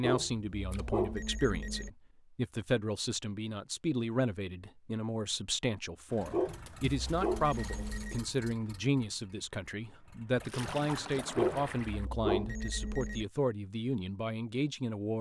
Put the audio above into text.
now seem to be on the point of experiencing, if the federal system be not speedily renovated in a more substantial form. It is not probable, considering the genius of this country, that the complying states would often be inclined to support the authority of the Union by engaging in a war